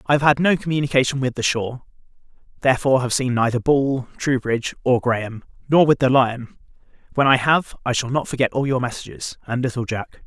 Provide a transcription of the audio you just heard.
I've had no communication with the shore, therefore have seen neither Ball, Troubridge or Graham, nor with the Lion. When I have, I shall not forget all your messages, and little Jack.